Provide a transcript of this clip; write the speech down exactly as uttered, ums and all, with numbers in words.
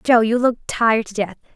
Joe, you look tired to death.